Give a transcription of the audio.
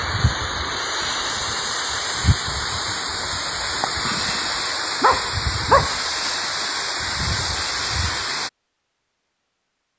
(no speech)